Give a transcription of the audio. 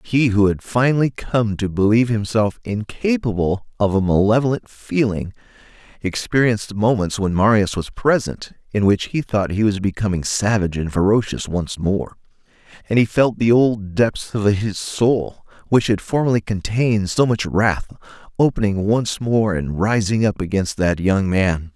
He who had finally come to believe himself incapable of a malevolent feeling experienced moments when Marius was present in which he thought he was becoming savage and ferocious once more. And he felt the old depths of his soul, which had formerly contained so much wrath, opening once more and rising up against that young man.